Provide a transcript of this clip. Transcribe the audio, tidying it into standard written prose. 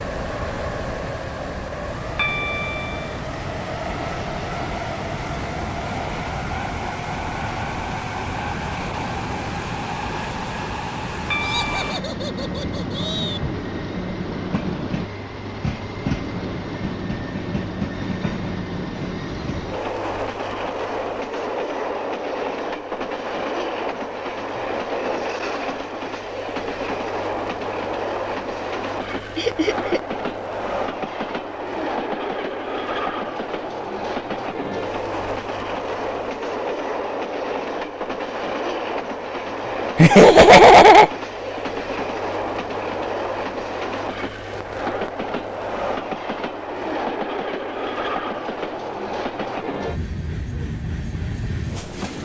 (no speech)